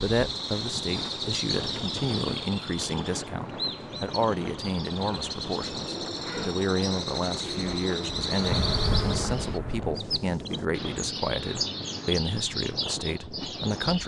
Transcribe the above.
The debt of the state, issued at a continually increasing discount, had already attained enormous proportions. The delirium of the last few years was ending, and sensible people began to be greatly disquieted in the history of the state and the country.